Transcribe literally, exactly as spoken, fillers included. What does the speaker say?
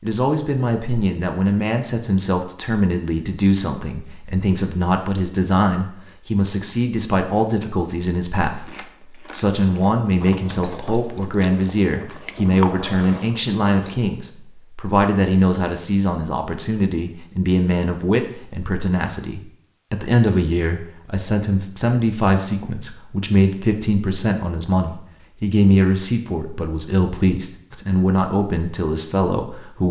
It has always been my opinion that when a man sets himself determinedly to do something, and thinks of naught but his design, he must succeed despite all difficulties in his path. Such an one may make himself Pope or Grand Vizier, he may overturn an ancient line of kings, provided that he knows how to seize on his opportunity and be a man of wit and pertinacity. At the end of a year, I sent him seventy-five sequins, which made fifteen percent on his money. He gave me a receipt for it, but was ill pleased, and would not open till his fellow, who